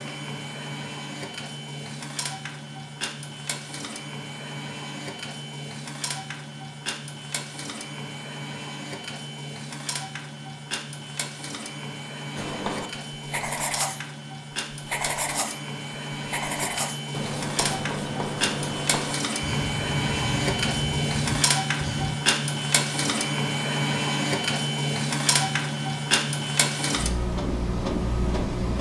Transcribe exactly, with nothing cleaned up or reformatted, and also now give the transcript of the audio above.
(no speech)